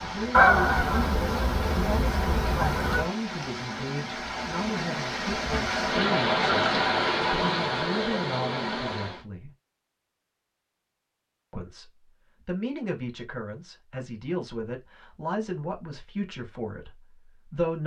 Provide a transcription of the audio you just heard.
The meaning of each occurrence, as he deals with it, lies in what was future for it, though